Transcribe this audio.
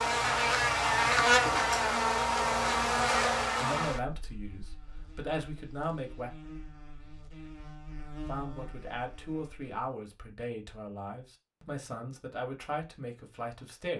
And then a lamp to use. But as we could now make found what would add 2 or 3 hours per day to our lives, my sons, that I would try to make a flight of stairs